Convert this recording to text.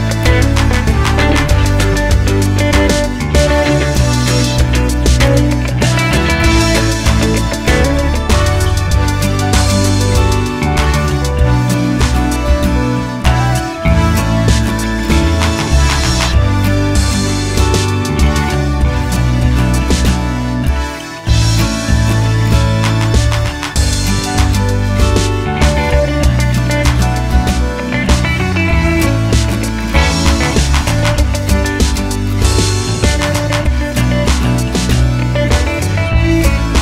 (no speech)